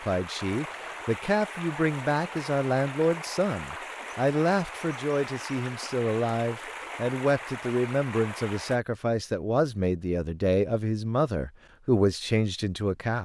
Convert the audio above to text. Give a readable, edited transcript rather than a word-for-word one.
replied she. "The calf you bring back is our landlord's son." I laughed for joy to see him still alive, and wept at the remembrance of the sacrifice that was made the other day of his mother, who was changed into a cow.